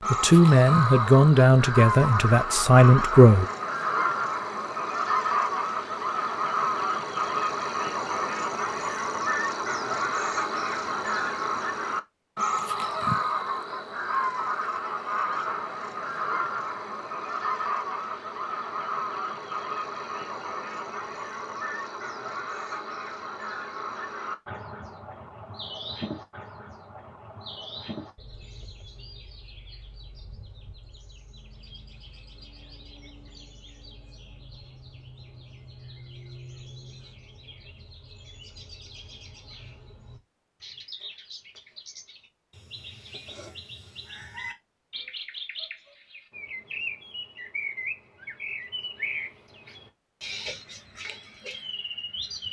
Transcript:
The two men had gone down together into that silent grove.